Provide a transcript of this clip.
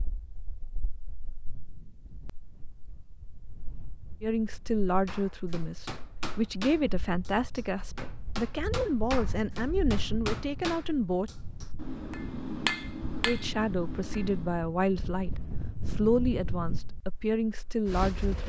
appearing still larger through the mist, which gave it a fantastic aspect. The cannonballs and ammunition were taken out in boats. The great shadow, preceded by a wild light, slowly advanced, appearing still larger through